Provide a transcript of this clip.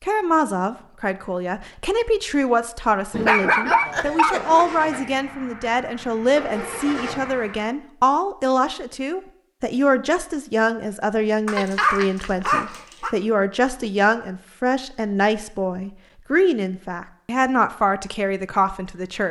"Karamazov," cried Kolya, "can it be true what's taught us in religion, that we shall all rise again from the dead and shall live and see each other again? All? Ilasha too? That you are just as young as other young men of 23, that you are just a young and fresh and nice boy, green in fact." They had not far to carry the coffin to the church.